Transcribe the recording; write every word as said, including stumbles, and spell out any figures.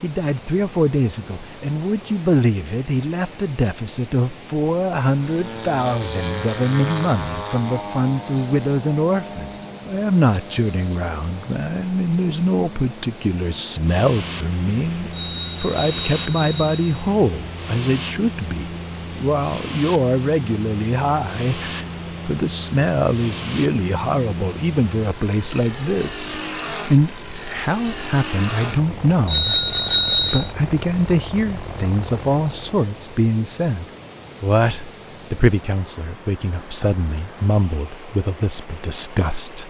He died three or four days ago, and would you believe it, he left a deficit of four hundred thousand government money from the Fund for Widows and Orphans. I am not turning round, man, and there's no particular smell for me, for I've kept my body whole, as it should be, while you're regularly high, for the smell is really horrible, even for a place like this. And how it happened, I don't know. But I began to hear things of all sorts being said. What? The Privy Councillor, waking up suddenly, mumbled with a lisp of disgust.